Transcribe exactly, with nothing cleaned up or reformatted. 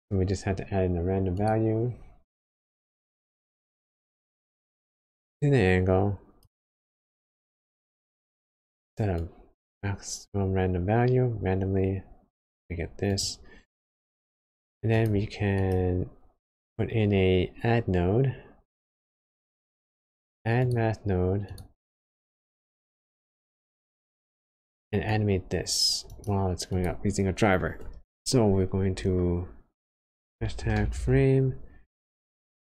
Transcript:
And we just have to add in a random value to the angle. Set a maximum random value randomly to get this. And then we can put in a add node, add math node, and animate this while it's going up using a driver. So we're going to hashtag frame